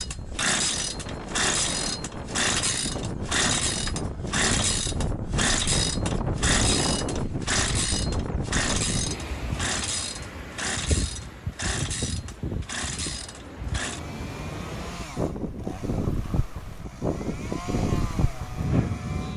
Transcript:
(no speech)